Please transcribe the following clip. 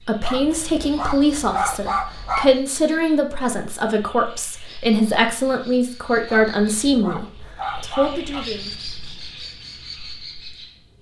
A painstaking police officer, considering the presence of a corpse in His Excellency's courtyard unseemly, told the Dragoons